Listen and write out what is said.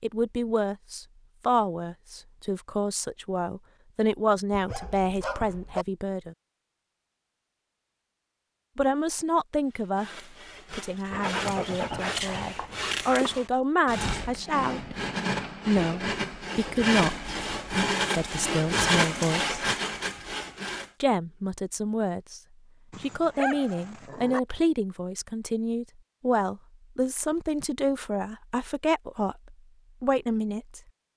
It would be worse, far worse, to have caused such woe than it was now to bear his present heavy burden. But I must not think of her, putting her hand wildly up to her forehead, or I shall go mad, I shall. No, he could not, said the still, small voice. Jem muttered some words. She caught their meaning, and in a pleading voice continued, Well, there's something to do for her. I forget what. Wait a minute.